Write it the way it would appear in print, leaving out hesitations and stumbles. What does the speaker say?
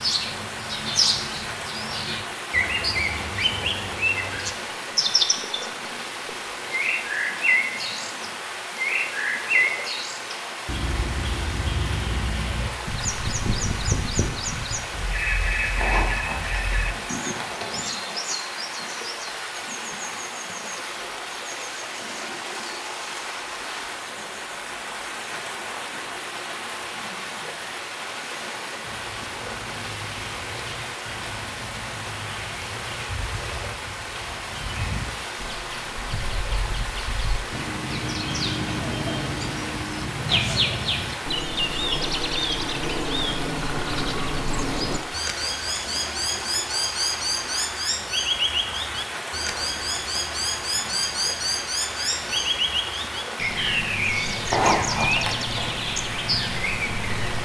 (no speech)